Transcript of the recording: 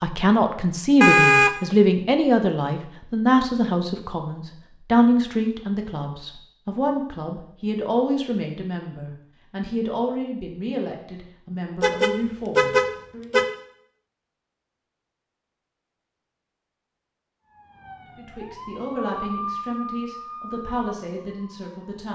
I cannot conceive of you as living any other life than that of the House of Commons, Downing Street, and the clubs. Of one club he had always remained a member, and he had already been re elected a member of the Reform. Betwixt the overlapping extremities of the palisade that encircled the town.